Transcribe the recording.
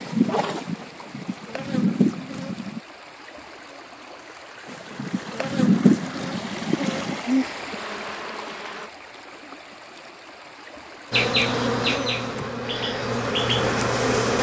(no speech)